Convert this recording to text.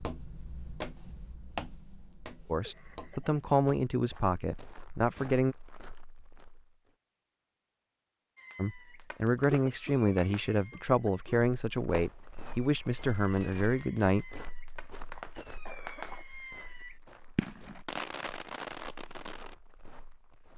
course, put them calmly into his pocket, not forgetting them, and regretting extremely that he should have the trouble of carrying such a weight. He wished Mr. Herman a very good night,